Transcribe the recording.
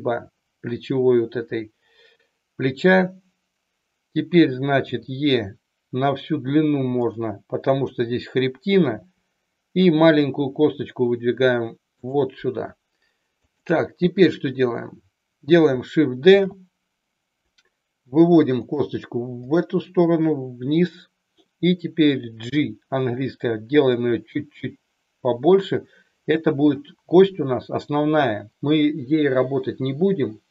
плечевой вот этой плеча. Теперь, значит, Е на всю длину можно, потому что здесь хребтина. И маленькую косточку выдвигаем вот сюда. Так, теперь что делаем? Делаем Shift-D. Выводим косточку в эту сторону, вниз. И теперь G, английская, делаем ее чуть-чуть побольше. Это будет кость у нас основная. Мы ей работать не будем.